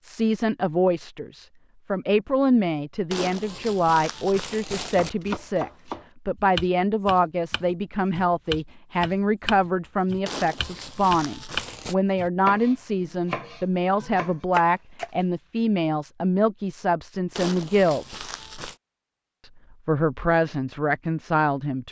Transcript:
season of oysters. From April and May to the end of July, oysters are said to be sick, but by the end of August they become healthy, having recovered from the effects of spawning. When they are not in season, the males have a black and the females a milky substance in the gills. For her presence reconciled him